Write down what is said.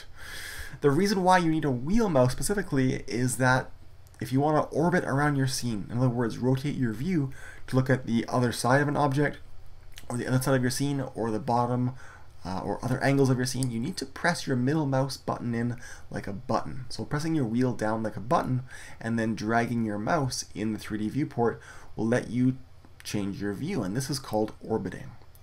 The reason why you need a wheel mouse specifically is that if you want to orbit around your scene, in other words, rotate your view to look at the other side of an object, or the other side of your scene, or the bottom, or other angles of your scene, you need to press your middle mouse button in like a button. So pressing your wheel down like a button and then dragging your mouse in the 3D viewport will let you change your view, and this is called orbiting.